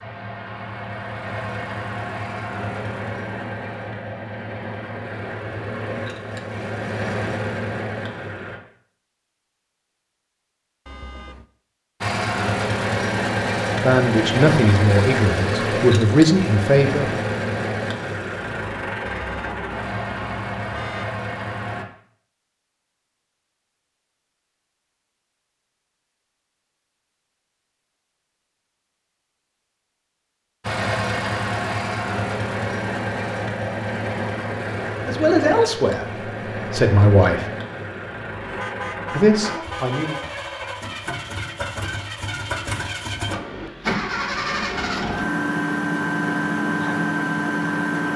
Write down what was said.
than which nothing is more ignorant, would have risen in favour. As well as elsewhere, said my wife. This I knew.